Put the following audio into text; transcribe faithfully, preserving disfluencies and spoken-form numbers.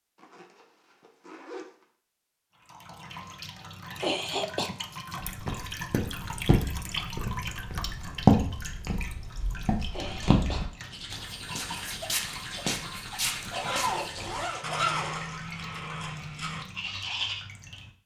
(no speech)